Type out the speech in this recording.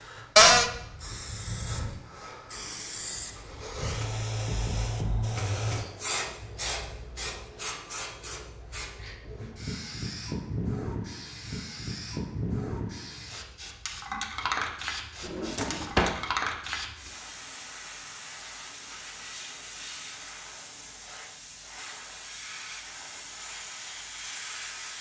(no speech)